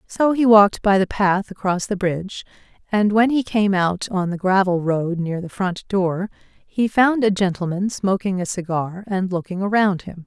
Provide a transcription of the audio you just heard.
So he walked by the path across the bridge, and when he came out on the gravel road near the front door, he found a gentleman smoking a cigar and looking around him.